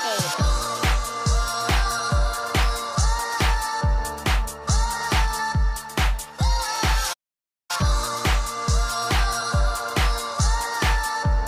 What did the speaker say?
(no speech)